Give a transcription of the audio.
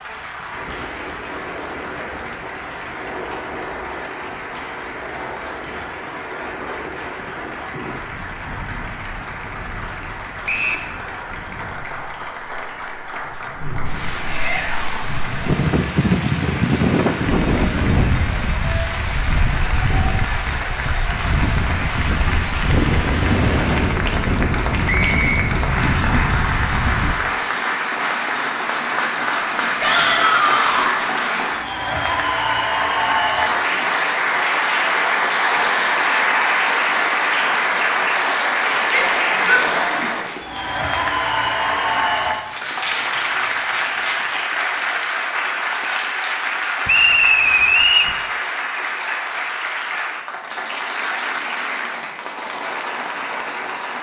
(no speech)